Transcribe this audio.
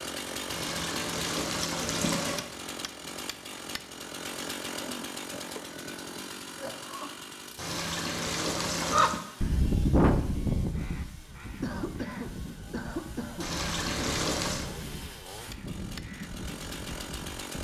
(no speech)